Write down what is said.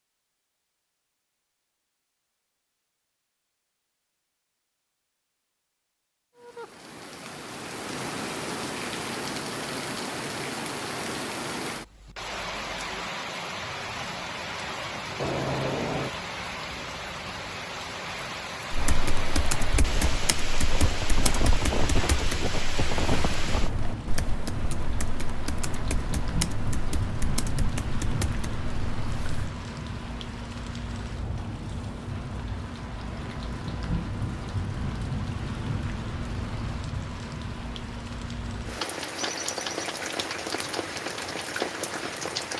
(no speech)